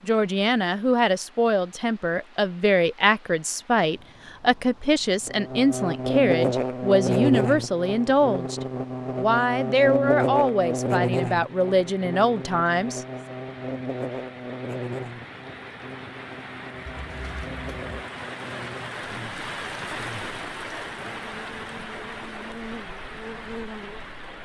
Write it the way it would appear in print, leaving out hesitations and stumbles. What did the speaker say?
Georgiana, who had a spoiled temper, a very acrid spite, a capricious and insolent carriage, was universally indulged. Why, there were always fighting about religion in old times.